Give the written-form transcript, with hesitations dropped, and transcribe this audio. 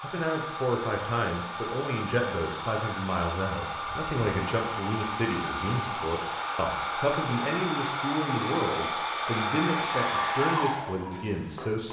I've been out 4 or 5 times, but only in jet boats 500 miles out. Nothing like a jump to Luna City or Venus-Port. Tougher than any other school in the world, but he didn't expect the stern discipline to begin so soon.